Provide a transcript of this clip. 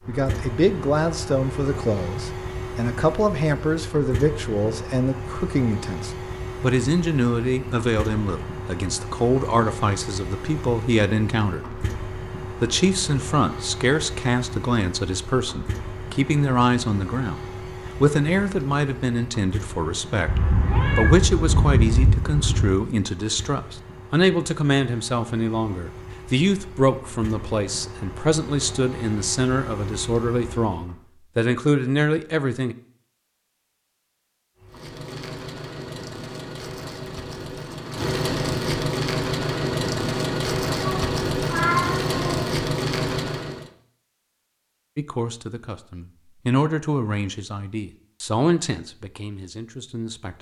We got a big Gladstone for the clothes, and a couple of hampers for the victuals and the cooking utensils. But his ingenuity availed him little against the cold artifices of the people he had encountered. The chiefs in front scarce cast a glance at his person, keeping their eyes on the ground, with an air that might have been intended for respect, but which it was quite easy to construe into distrust. Unable to command himself any longer, the youth broke from the place and presently stood in the center of a disorderly throng that included nearly everything. Recourse to the custom in order to arrange his ID. So intense became his interest in the spectacle